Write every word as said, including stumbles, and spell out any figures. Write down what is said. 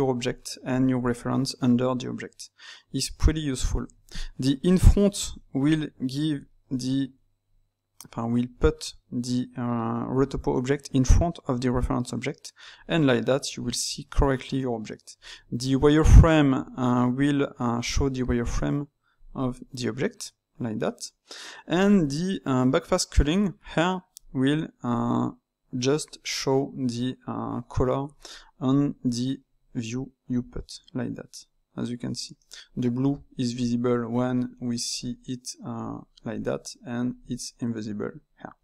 your object and your reference under the object. It's pretty useful. The in front will give the will put the uh, retopo object in front of the reference object, and like that you will see correctly your object. The wireframe uh, will uh, show the wireframe of the object, like that, and the uh, backfast culling here will uh, just show the uh, color on the view you put, like that. As you can see, the blue is visible when we see it uh, like that, and it's invisible here.